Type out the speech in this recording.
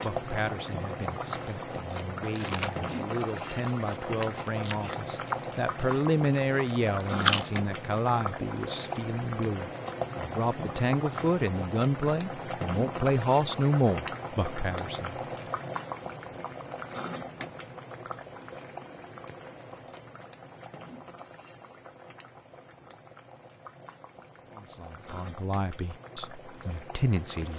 Buck Patterson had been expecting and waiting in his little 10-by-12 frame office, that preliminary yell announcing that Calliope was feeling blue. "Drop the tanglefoot and the gunplay and won't play hoss no more, Buck Patterson." Onslaught upon Calliope had a tendency to